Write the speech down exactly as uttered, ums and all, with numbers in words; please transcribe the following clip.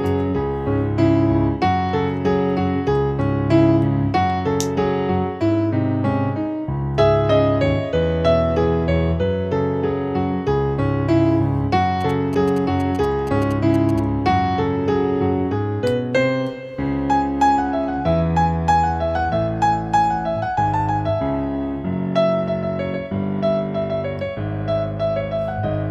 (no speech)